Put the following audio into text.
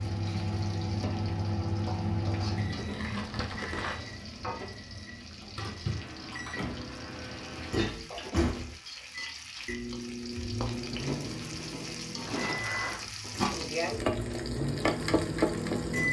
Kemudian